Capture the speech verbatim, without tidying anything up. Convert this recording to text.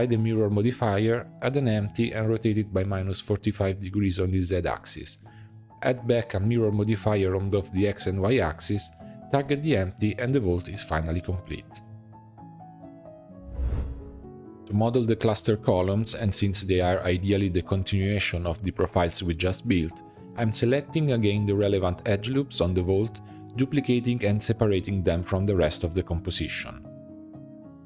the mirror modifier at an empty and rotate it by minus forty-five degrees on the z-axis. Add back a mirror modifier on both the x and y axis, target the empty, and the vault is finally complete. To model the cluster columns, and since they are ideally the continuation of the profiles we just built, I'm selecting again the relevant edge loops on the vault, duplicating and separating them from the rest of the composition.